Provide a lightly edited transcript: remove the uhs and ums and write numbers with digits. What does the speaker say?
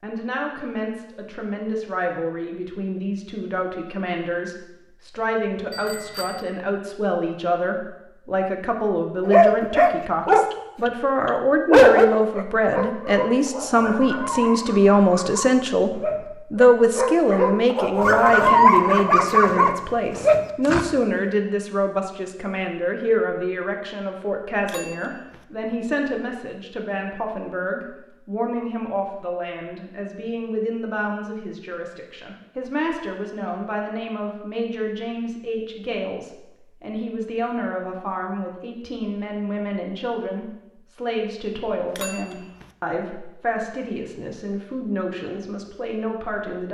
And now commenced a tremendous rivalry between these two doughty commanders, striving to outstrut and outswell each other, like a couple of belligerent turkey cocks. But for our ordinary loaf of bread, at least some wheat seems to be almost essential, though with skill in the making, rye can be made to serve in its place. No sooner did this robustious commander hear of the erection of Fort Casimir than he sent a message to Van Poffenburgh, warning him off the land as being within the bounds of his jurisdiction. His master was known by the name of Major James H. Gales, and he was the owner of a farm with 18 men, women, and children, slaves to toil for him. Fastidiousness in food notions must play no part in the